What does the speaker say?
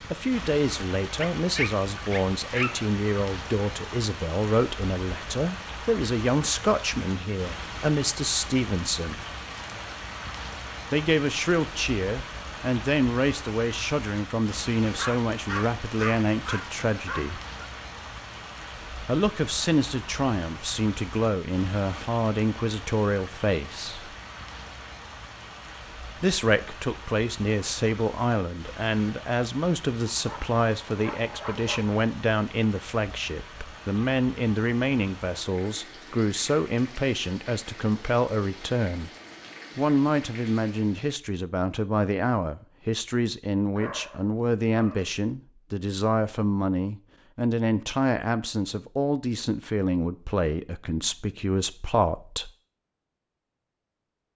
A few days later, Mrs. Osborne's 18-year-old daughter Isabel wrote in a letter, "There is a young Scotchman here, a Mr. Stevenson." They gave a shrill cheer, and then raced away shuddering from the scene of so much rapidly enacted tragedy. A look of sinister triumph seemed to glow in her hard inquisitorial face. This wreck took place near Sable Island, and as most of the supplies for the expedition went down in the flagship, the men in the remaining vessels grew so impatient as to compel a return. One might have imagined histories about her by the hour, histories in which unworthy ambition, the desire for money, and an entire absence of all decent feeling would play a conspicuous part.